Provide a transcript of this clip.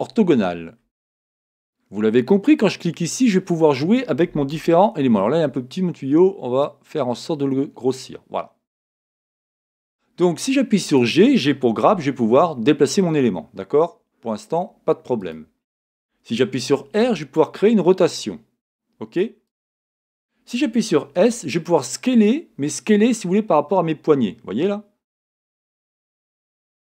orthogonale. Vous l'avez compris, quand je clique ici, je vais pouvoir jouer avec mon différent élément. Alors là, il y a un peu petit mon tuyau, on va faire en sorte de le grossir. Voilà. Donc si j'appuie sur G pour grab, je vais pouvoir déplacer mon élément. D'accord? Pour l'instant, pas de problème. Si j'appuie sur R, je vais pouvoir créer une rotation. OK? Si j'appuie sur S, je vais pouvoir scaler, mais scaler, si vous voulez, par rapport à mes poignets. Vous voyez là?